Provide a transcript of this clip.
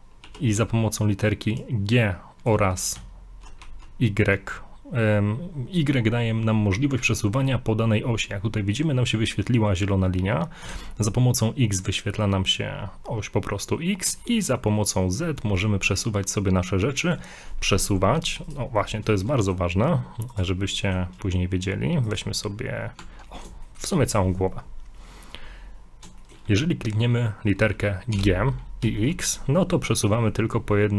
i za pomocą literki G oraz Y. Y daje nam możliwość przesuwania po danej osi. Jak tutaj widzimy, nam się wyświetliła zielona linia. Za pomocą X wyświetla nam się oś po prostu X i za pomocą Z możemy przesuwać sobie nasze rzeczy. Przesuwać, no właśnie, to jest bardzo ważne, żebyście później wiedzieli. Weźmy sobie w sumie całą głowę. Jeżeli klikniemy literkę G i X, no to przesuwamy tylko po jednej